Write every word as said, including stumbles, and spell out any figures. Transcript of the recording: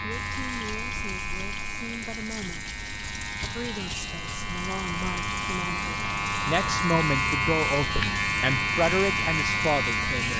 Eighteen years he has lived seem but a moment, a breathing space in the long march of humanity. Next moment the door opened, and Frederick and his father came in.